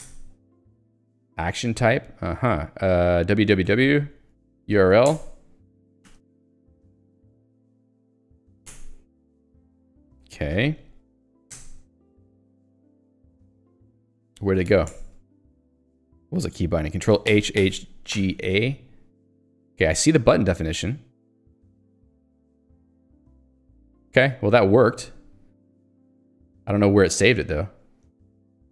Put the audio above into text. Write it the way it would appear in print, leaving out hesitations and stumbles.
Action type. www. URL. Okay. Where'd it go? What was the key binding? Control HHGA. Okay, I see the button definition. Okay, well that worked. I don't know where it saved it though.